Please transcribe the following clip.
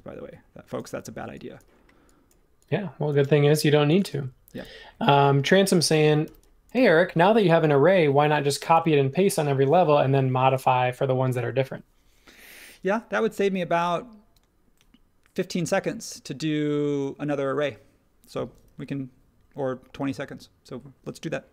by the way. Folks, that's a bad idea. Yeah, well, good thing is you don't need to. Yeah. Transom saying, hey, Eric, now that you have an array, why not just copy it and paste on every level and then modify for the ones that are different? Yeah, that would save me about 15 seconds to do another array. So we can, or 20 seconds. So let's do that.